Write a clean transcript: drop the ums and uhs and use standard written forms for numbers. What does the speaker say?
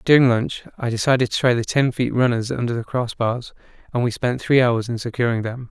During lunch, I decided to try the 10 feet runners under the crossbars, and we spent 3 hours in securing them.